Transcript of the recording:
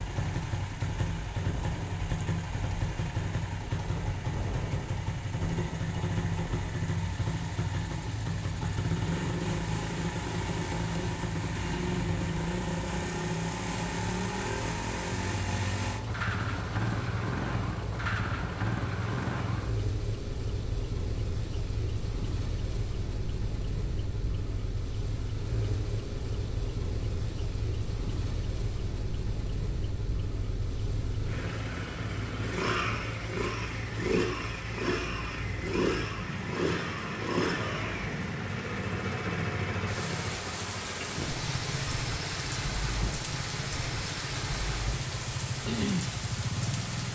(no speech)